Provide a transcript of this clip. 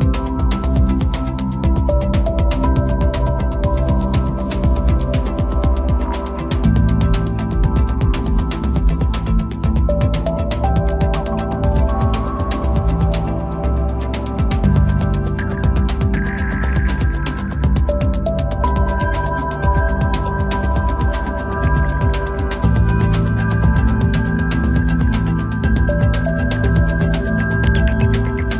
(no speech)